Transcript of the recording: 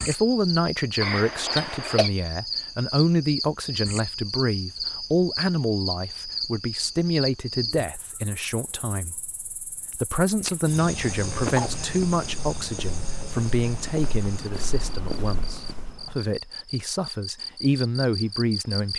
If all the nitrogen were extracted from the air and only the oxygen left to breathe, all animal life would be stimulated to death in a short time. The presence of the nitrogen prevents too much oxygen from being taken into the system at once. Of it, he suffers even though he breathes no impurities.